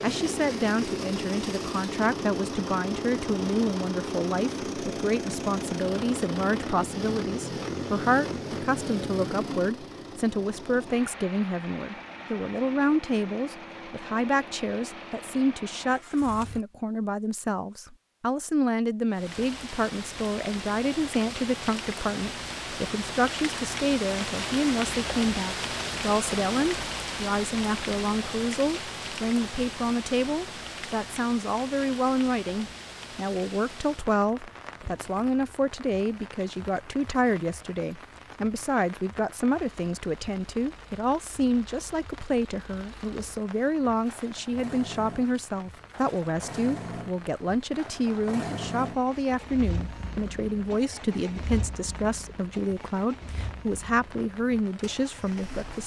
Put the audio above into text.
As she sat down to enter into the contract that was to bind her to a new and wonderful life, with great responsibilities and large possibilities, her heart, accustomed to look upward, sent a whisper of thanksgiving heavenward. There were little round tables, with high-backed chairs that seemed to shut them off in a corner by themselves. Allison landed them at a big department store and guided his aunt to the trunk department, with instructions to stay there until he and Leslie came back. "Well," said Ellen, rising after a long perusal, laying the paper on the table, "that sounds all very well in writing. Now we'll work till 12. That's long enough for today because you got too tired yesterday. And besides, we've got some other things to attend to." It all seemed just like a play to her. It was so very long since she had been shopping herself. "That will rest you. We'll get lunch at a tea room and shop all the afternoon." Penetrating voice to the intense distress of Julia Cloud, who was happily hurrying the dishes from the breakfast